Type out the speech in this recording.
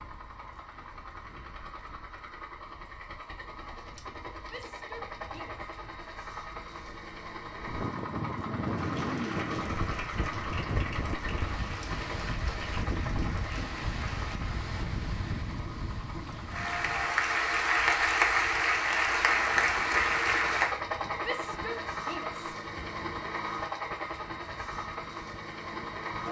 Mr. Penis.